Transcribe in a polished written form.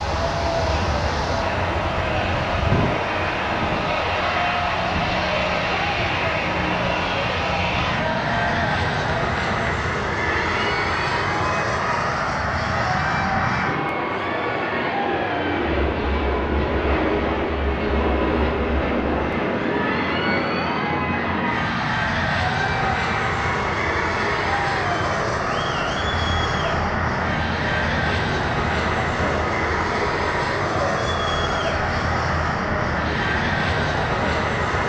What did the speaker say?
(no speech)